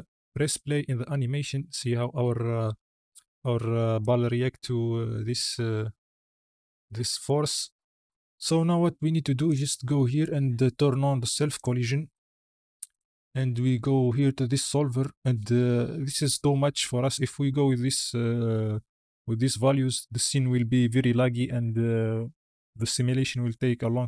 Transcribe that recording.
press play in the animation. See how our ball react to this force. So now what we need to do is just go here and turn on the self collision, and we go here to this solver, and this is too much for us. If we go with these values, the scene will be very laggy, and the simulation will take a long